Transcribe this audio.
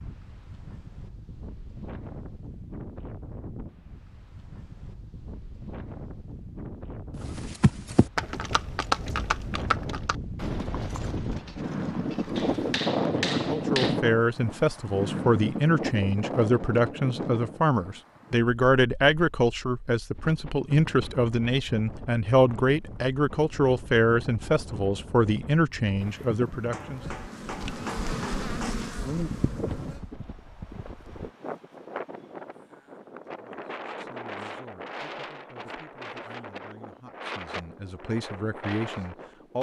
Fairs and festivals for the interchange of their productions of the farmers. They regarded agriculture as the principal interest of the nation and held great agricultural fairs and festivals for the interchange of their productions. As a place of recreation,